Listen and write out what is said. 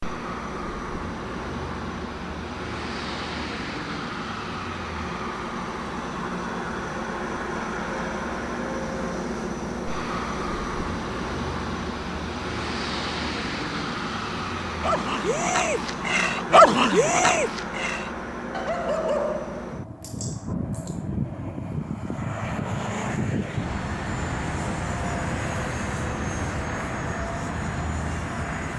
(no speech)